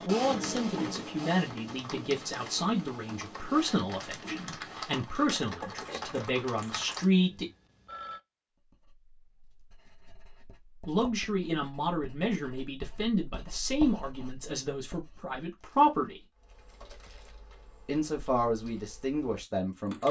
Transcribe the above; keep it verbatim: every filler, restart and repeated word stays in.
broad sentiments of humanity lead to gifts outside the range of personal affection and personal interest to the beggar on the street. Luxury in a moderate measure may be defended by the same arguments as those for private property. Insofar as we distinguish them from